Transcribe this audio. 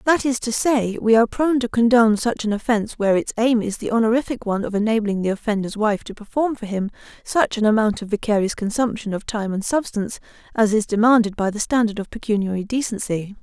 That is to say, we are prone to condone such an offence where its aim is the honorific one of enabling the offender's wife to perform for him such an amount of vicarious consumption of time and substance as is demanded by the standard of pecuniary decency.